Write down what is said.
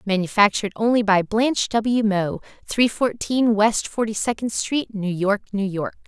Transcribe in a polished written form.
Manufactured only by Blanche W. Moe, 314 West 42nd Street, New York, New York.